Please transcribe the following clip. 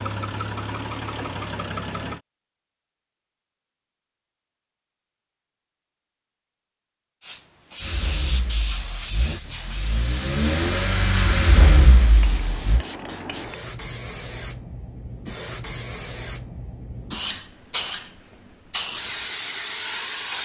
(no speech)